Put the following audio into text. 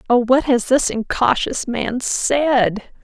Oh, what has this incautious man said?